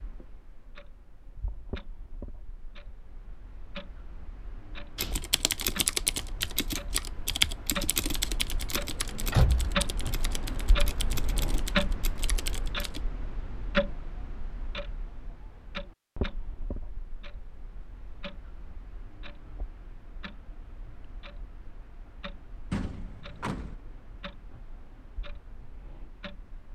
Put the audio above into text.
(no speech)